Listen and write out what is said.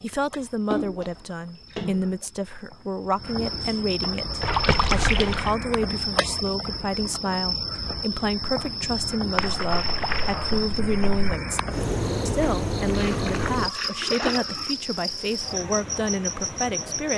He felt as the mother would have done, in the midst of her rocking it and raiding it, had she been called away before her slow, confiding smile, implying perfect trust in the mother's love, had proved the renewing of itself. Still, and learning from the past, or shaping out the future by faithful work done in a prophetic spirit,